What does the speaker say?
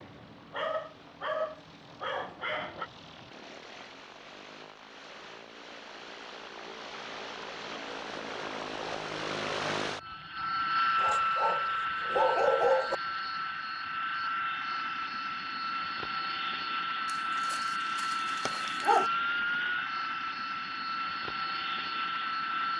(no speech)